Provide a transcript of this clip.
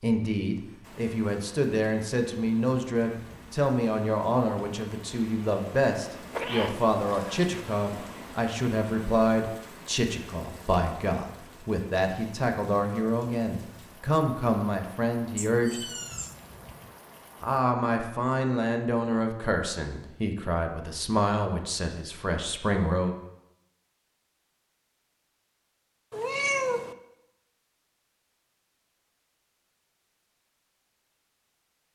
Indeed, if you had stood there and said to me, Nozdrev, tell me on your honor which of the two you love best, your father or Chichikov, I should have replied, Chichikov, by God. With that, he tackled our hero again. Come, come, my friend, he urged. Ah, my fine landowner of Kherson, he cried with a smile which set his fresh spring robe.